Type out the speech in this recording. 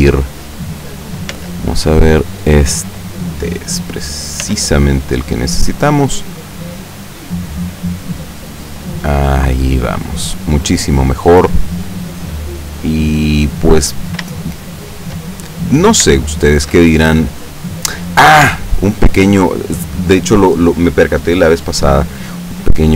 Vamos a ver, este es precisamente el que necesitamos. Ahí vamos, muchísimo mejor. Y pues no sé ustedes qué dirán. Un pequeño, de hecho me percaté la vez pasada, un pequeño